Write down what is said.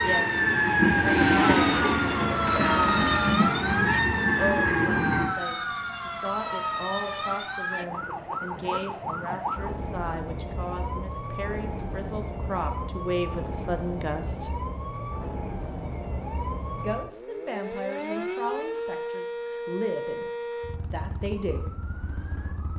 And gave a rapturous sigh which caused Miss Perry's frizzled crop to wave with a sudden gust. Ghosts and vampires and crawling specters live in it. That they do.